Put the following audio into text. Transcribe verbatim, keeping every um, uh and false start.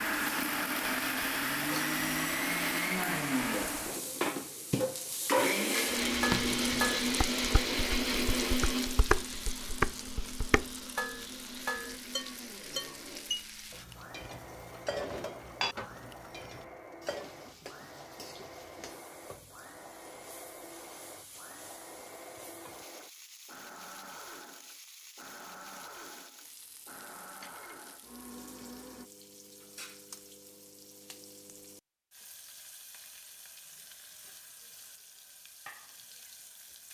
(no speech)